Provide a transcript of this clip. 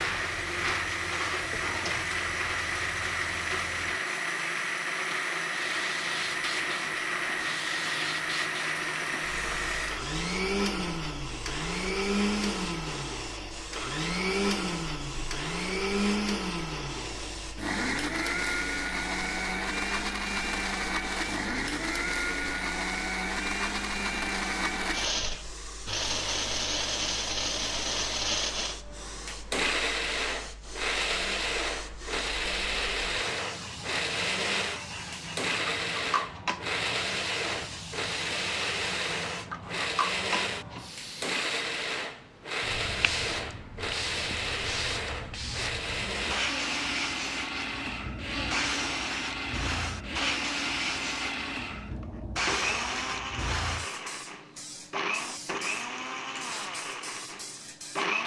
(no speech)